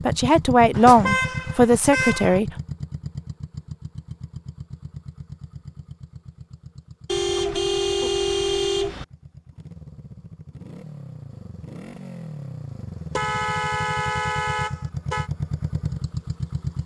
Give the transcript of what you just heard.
but she had to wait long, for the secretary